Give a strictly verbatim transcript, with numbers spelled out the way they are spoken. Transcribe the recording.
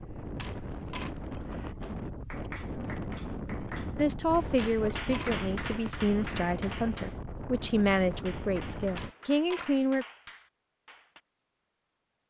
His tall figure was frequently to be seen astride his hunter, which he managed with great skill. King and queen were